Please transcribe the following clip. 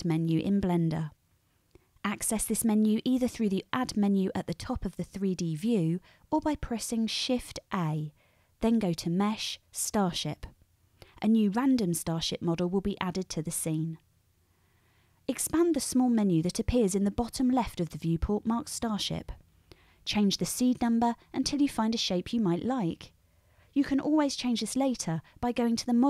Add menu in Blender. Access this menu either through the Add menu at the top of the 3D view or by pressing Shift-A, then go to Mesh, Starship. A new random starship model will be added to the scene. Expand the small menu that appears in the bottom left of the viewport marked Starship. Change the seed number until you find a shape you might like. You can always change this later by going to the